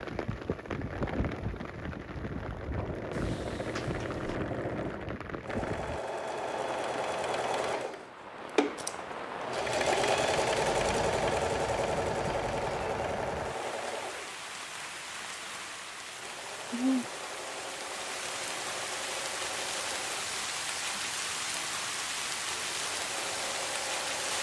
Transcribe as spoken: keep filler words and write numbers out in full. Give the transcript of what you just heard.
Mm.